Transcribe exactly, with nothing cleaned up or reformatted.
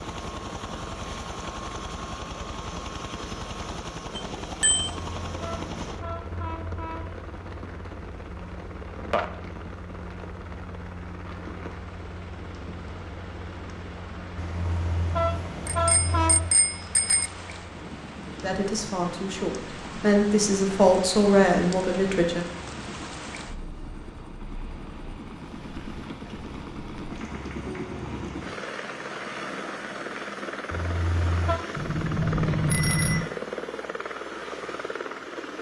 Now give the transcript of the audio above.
That it is far too short. And this is a fault so rare in modern literature.